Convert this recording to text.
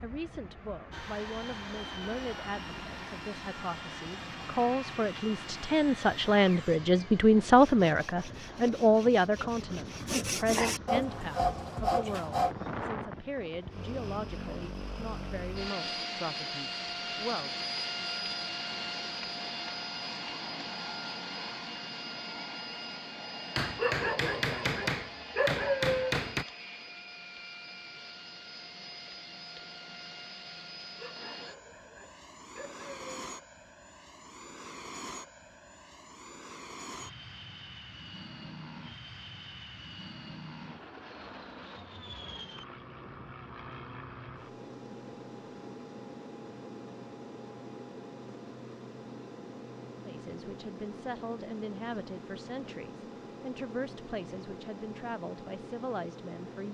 A recent book by one of the most learned advocates of this hypothesis calls for at least 10 such land bridges between South America and all the other continents, present and past, of the world, since a period geologically not very remote. Socrates. Well, which had been settled and inhabited for centuries, and traversed places which had been traveled by civilized men for